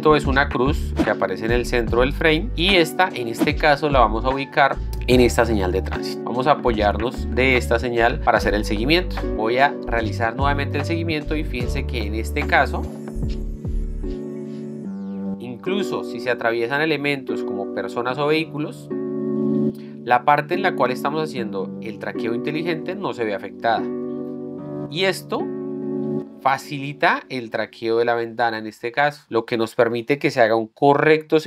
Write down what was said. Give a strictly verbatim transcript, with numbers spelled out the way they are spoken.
Esto es una cruz que aparece en el centro del frame y esta en este caso la vamos a ubicar en esta señal de tránsito. Vamos a apoyarnos de esta señal para hacer el seguimiento. Voy a realizar nuevamente el seguimiento y fíjense que en este caso, incluso si se atraviesan elementos como personas o vehículos, la parte en la cual estamos haciendo el traqueo inteligente no se ve afectada. Y esto facilita el traqueo de la ventana en este caso, lo que nos permite que se haga un correcto